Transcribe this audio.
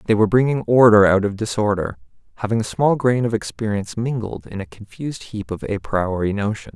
They were bringing order out of disorder, having a small grain of experience mingled in a confused heap of a priori notions.